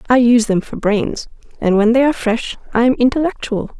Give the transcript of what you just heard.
I use them for brains, and when they are fresh, I am intellectual.